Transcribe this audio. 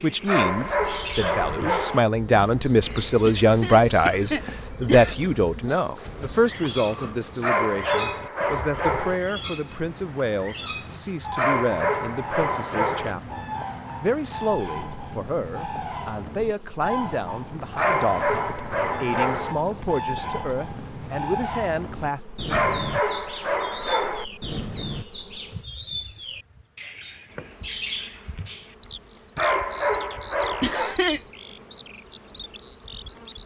"Which means," said Baloo, smiling down into Miss Priscilla's young bright eyes, "that you don't know." The first result of this deliberation was that the prayer for the Prince of Wales ceased to be read in the princess's chapel. Very slowly, for her, Althea climbed down from the high dog cart, aiding small Porges to earth, and with his hand clasped.